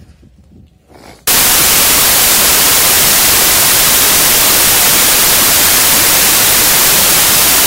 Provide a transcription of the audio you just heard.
(no speech)